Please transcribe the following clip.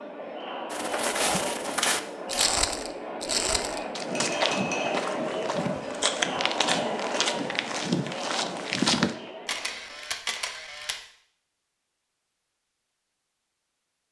(no speech)